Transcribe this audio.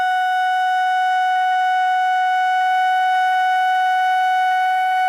(no speech)